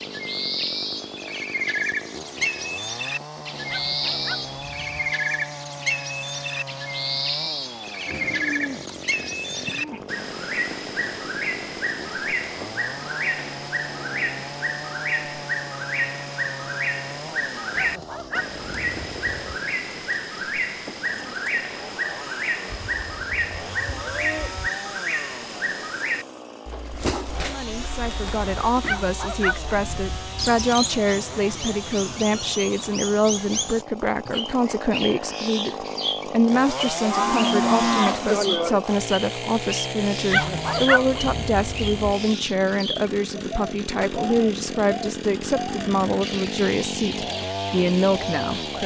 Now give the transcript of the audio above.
Cypher got it off of us, as he expressed it. Fragile chairs, lace petticoat, lampshades, and irrelevant bric-a-brac are consequently excluded, and the master's sense of comfort often expresses itself in a set of office furniture, a roller-top desk, a revolving chair, and others of the puffy type, already described as the accepted model of a luxurious seat. "Me and Milk now."